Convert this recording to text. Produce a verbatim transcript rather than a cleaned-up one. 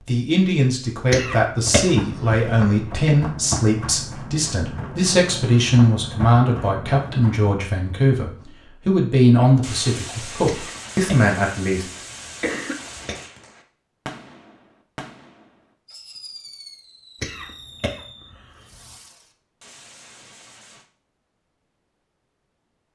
The Indians declared that the sea lay only ten sleeps distant. This expedition was commanded by Captain George Vancouver, who had been on the Pacific with Cook. This man at least